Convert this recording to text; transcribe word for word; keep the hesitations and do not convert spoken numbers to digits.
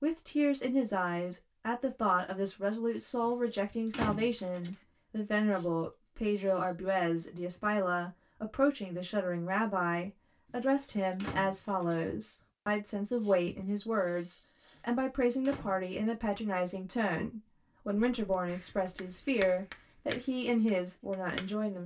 With tears in his eyes, at the thought of this resolute soul rejecting salvation, the venerable Pedro Arbuez de Espila, approaching the shuddering rabbi, addressed him as follows, by sense of weight in his words, and by praising the party in a patronizing tone, when Winterbourne expressed his fear that he and his were not enjoying themselves.